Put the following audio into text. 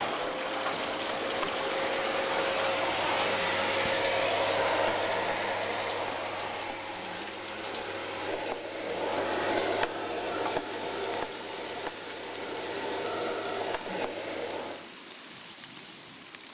(no speech)